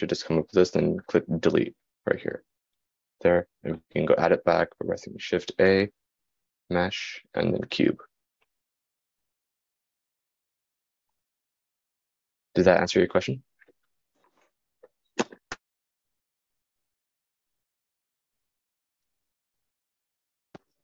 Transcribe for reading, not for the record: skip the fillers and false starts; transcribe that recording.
to just come up with this, then click delete right here. There, and we can go add it back by pressing Shift A, mesh, and then cube. Did that answer your question?